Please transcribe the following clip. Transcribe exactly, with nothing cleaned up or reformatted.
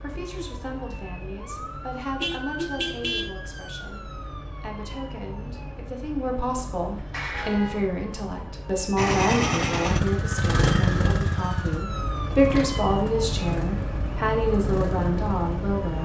Her features resembled Fanny's, but had a much less amiable expression, and betokened, if the thing were possible, an inferior intellect. The small round table near the stove and the other coffee, Victor's bald in his chair, patting his little brown dog, Wilbur.